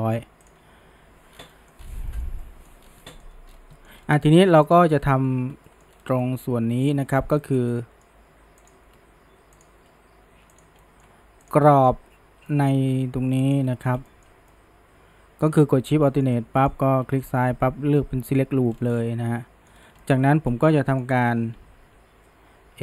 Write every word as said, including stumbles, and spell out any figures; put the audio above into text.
ร้อยอ่ะทีนี้เราก็จะทำตรงส่วนนี้นะครับก็คือกรอบในตรงนี้นะครับก็คือกด Shift Alternate ปั๊บก็คลิกซ้ายปั๊บเลือกเป็น Select Loop เลยนะฮะจากนั้นผมก็จะทำการ